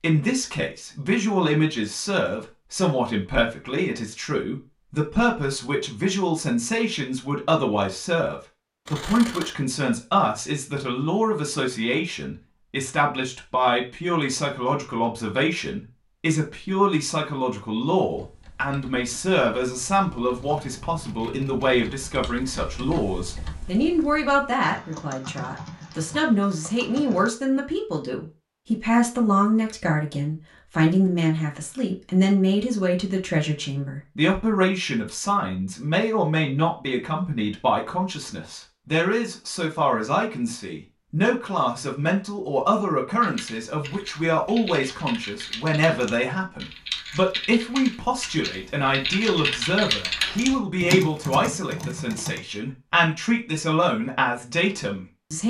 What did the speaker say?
In this case, visual images serve, somewhat imperfectly it is true, the purpose which visual sensations would otherwise serve. The point which concerns us is that a law of association, established by purely psychological observation, is a purely psychological law and may serve as a sample of what is possible in the way of discovering such laws. They needn't worry about that, replied Trot. The snub-noses hate me worse than the people do. He passed the long-necked guard again, finding the man half asleep, and then made his way to the treasure chamber. The operation of signs may or may not be accompanied by consciousness. There is, so far as I can see, no class of mental or other occurrences of which we are always conscious whenever they happen. But if we postulate an ideal observer, he will be able to isolate the sensation and treat this alone as datum.